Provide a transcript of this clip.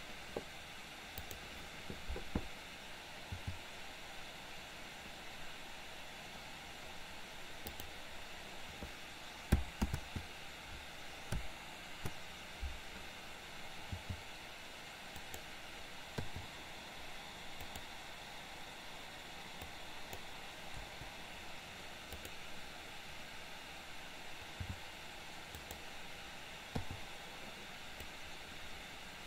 (no speech)